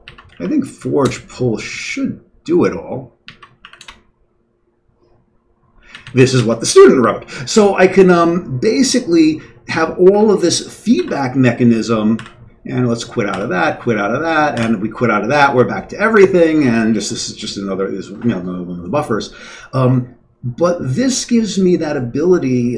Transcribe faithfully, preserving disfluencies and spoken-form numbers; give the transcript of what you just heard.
I think Forge Pull should do it all. This is what the student wrote. So I can um, basically have all of this feedback mechanism, and let's quit out of that, quit out of that, and we quit out of that, we're back to everything, and just this is just another, is, you know, another one of the buffers. Um, but this gives me that ability